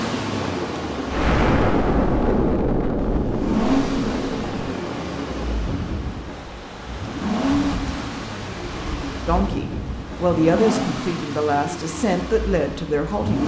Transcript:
Donkey, while the others completed the last ascent that led to their halting